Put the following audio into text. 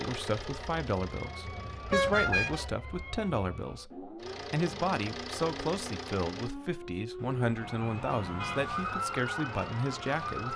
were stuffed with $5 bills. His right leg was stuffed with $10 bills. And his body so closely filled with 50s, 100s, and 1000s that he could scarcely button his jacket with